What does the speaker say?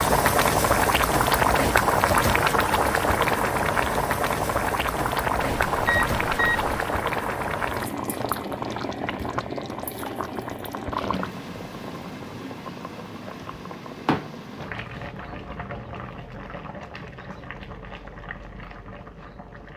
(no speech)